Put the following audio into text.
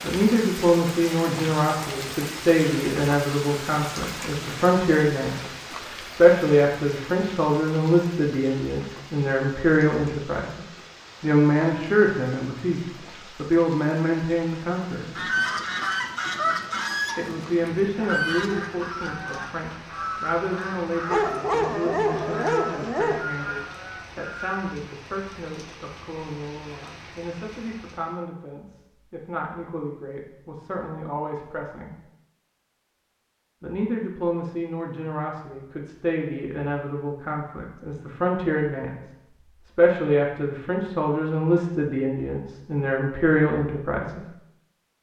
But neither diplomacy nor generosity could stay the inevitable conflict with the frontier men, especially after the French soldiers enlisted the Indians in their imperial enterprises. The young man assured them it would cease, but the old man maintained the contrary. It was the ambition of Louis XIV of France, rather than a labor that sounded the first note of colonial law. The necessity for common defense, if not equally great, was certainly always pressing. But neither diplomacy nor generosity could stay the inevitable conflict as the frontier advanced, especially after the French soldiers enlisted the Indians in their imperial enterprises.